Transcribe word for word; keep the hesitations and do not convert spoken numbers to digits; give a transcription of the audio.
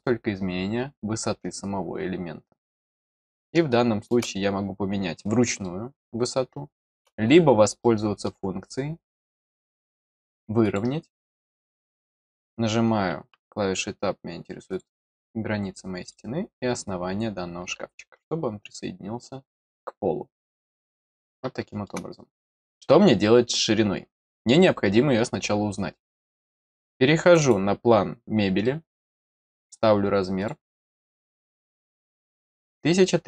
только изменение высоты самого элемента. И в данном случае я могу поменять вручную высоту, либо воспользоваться функцией выровнять. Нажимаю клавишей Tab, меня интересует граница моей стены и основание данного шкафчика, чтобы он присоединился к полу. Вот таким вот образом. Что мне делать с шириной? Мне необходимо ее сначала узнать. Перехожу на план мебели, ставлю размер тысяча